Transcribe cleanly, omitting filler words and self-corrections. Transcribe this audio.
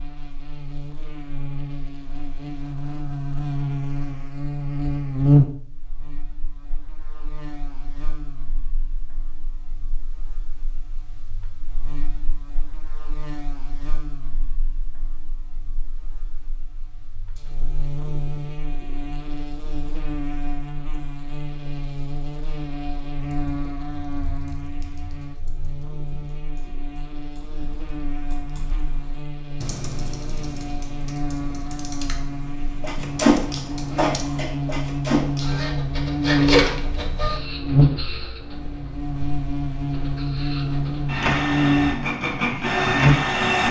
(no speech)